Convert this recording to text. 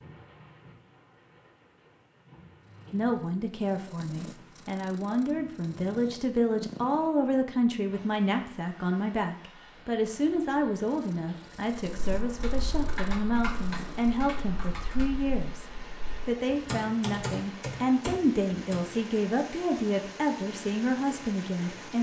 No one to care for me, and I wandered from village to village all over the country with my knapsack on my back. But as soon as I was old enough, I took service with a shepherd in the mountains and helped him for 3 years. But they found nothing, and then Dame Ilse gave up the idea of ever seeing her husband again, and